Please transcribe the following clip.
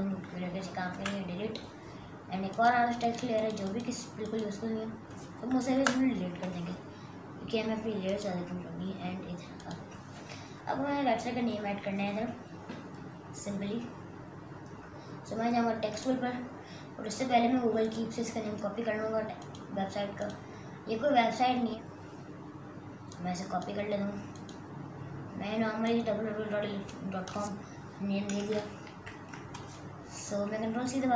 Video कैसे काम करेंगे डिलीट। एंड एक और टेक्स्ट लेयर है जो भी बिल्कुल यूज़फुल नहीं है, तो हम उसे भी डिलीट कर देंगे क्योंकि हमें अपनी लेयर ज़्यादा कम करनी है। एंड इधर अब हमें वेबसाइट का नेम ऐड करना है इधर सिंपली। सो मैं जाऊँगा टेक्स्ट टूल पर और इससे पहले मैं गूगल कीप से इसका नेम कॉपी कर लूँगा वेबसाइट का। ये कोई वेबसाइट नहीं है, मैं इसे कॉपी कर लेता हूँ। मैं नॉर्मली www.com नेम दे दिया। सो मैं कंट्रोल C दबा